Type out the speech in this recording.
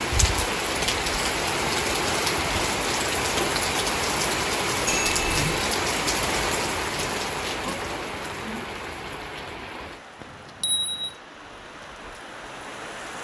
(no speech)